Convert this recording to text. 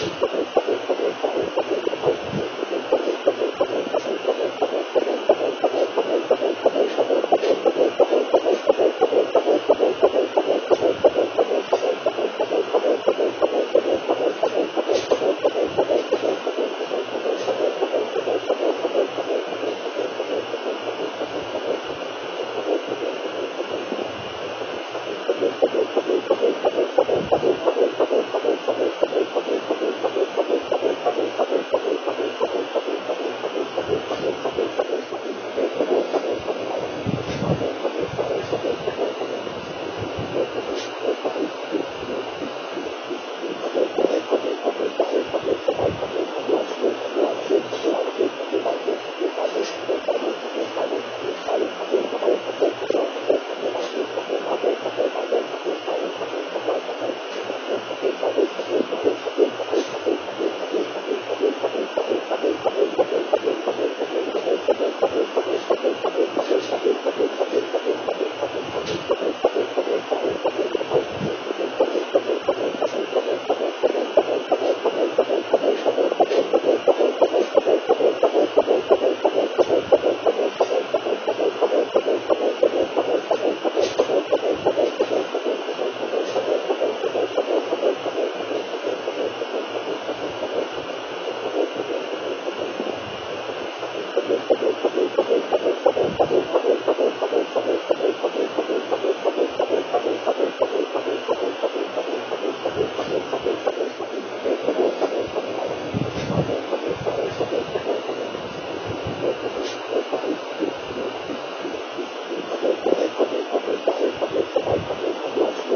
(no speech)